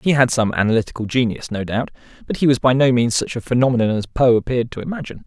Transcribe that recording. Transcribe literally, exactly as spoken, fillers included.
He had some analytical genius, no doubt, but he was by no means such a phenomenon as Poe appeared to imagine.